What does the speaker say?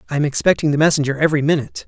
I'm expecting the messenger every minute.